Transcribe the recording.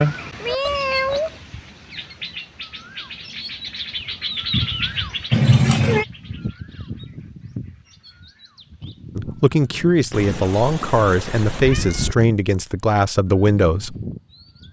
Looking curiously at the long cars and the faces strained against the glass of the windows.